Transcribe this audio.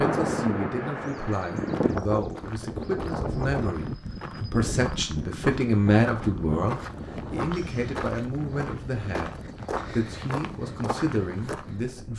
Answer C, we did not reply, though with the quickness of memory and perception befitting a man of the world, he indicated by a movement of the head that he was considering this